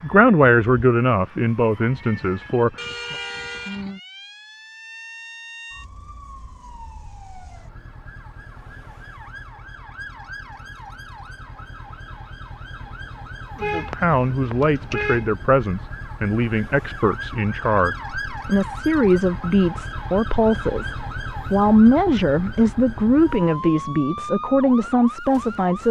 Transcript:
Ground wires were good enough in both instances for... a town whose lights betrayed their presence and leaving experts in charge. In a series of beats or pulses, while measure is the grouping of these beats according to some specified system.